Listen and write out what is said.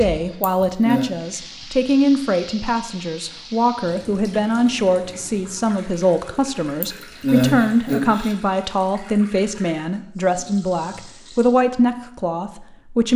day while at Natchez, taking in freight and passengers. Walker, who had been on shore to see some of his old customers, returned, accompanied by a tall, thin-faced man, dressed in black, with a white neckcloth,